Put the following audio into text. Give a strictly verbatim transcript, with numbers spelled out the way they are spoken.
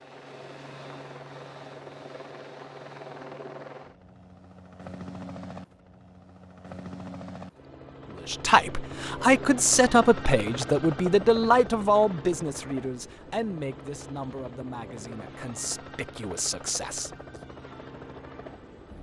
Type, I could set up a page that would be the delight of all business readers and make this number of the magazine a conspicuous success.